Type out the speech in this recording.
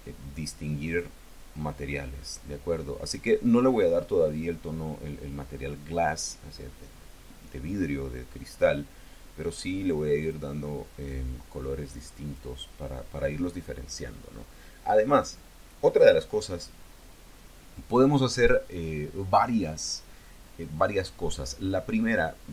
distinguir materiales, ¿de acuerdo? Así que no le voy a dar todavía el tono, el material glass, de vidrio, de cristal, pero sí le voy a ir dando colores distintos para irlos diferenciando, ¿no? Además, otra de las cosas, podemos hacer varias cosas. La primera,